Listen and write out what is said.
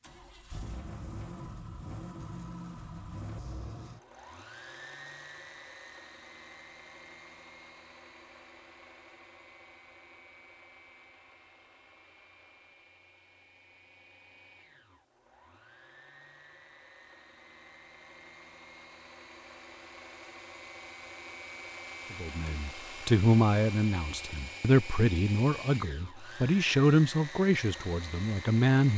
To whom I had announced him, neither pretty nor ugly, but he showed himself gracious towards them like a man